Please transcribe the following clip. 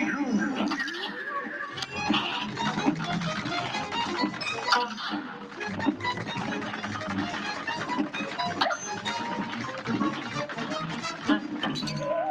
(no speech)